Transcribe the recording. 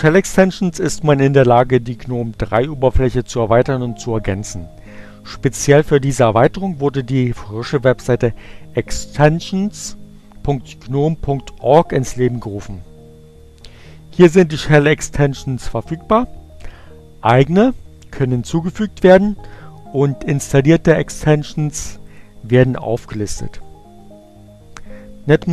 Shell Extensions ist man in der Lage, die GNOME 3 Oberfläche zu erweitern und zu ergänzen. Speziell für diese Erweiterung wurde die frische Webseite extensions.gnome.org ins Leben gerufen. Hier sind die Shell Extensions verfügbar. Eigene können hinzugefügt werden und installierte Extensions werden aufgelistet.